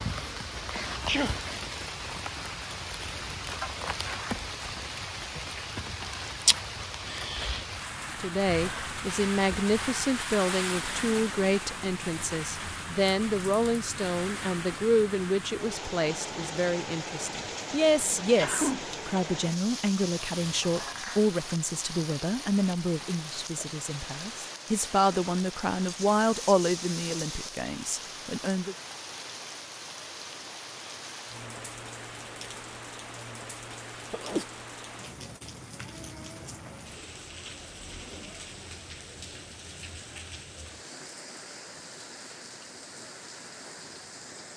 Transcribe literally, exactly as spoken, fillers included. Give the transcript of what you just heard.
Phew. Today is a magnificent building with two great entrances. Then the rolling stone and the groove in which it was placed is very interesting. Yes, yes, cried the General, angrily cutting short all references to the weather and the number of English visitors in Paris. His father won the crown of wild olive in the Olympic Games and earned the...